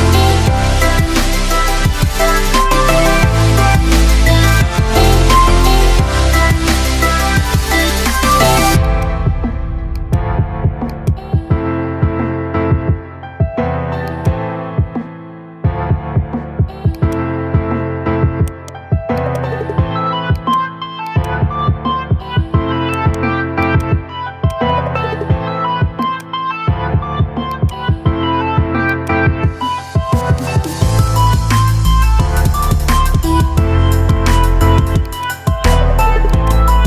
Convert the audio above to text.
(no speech)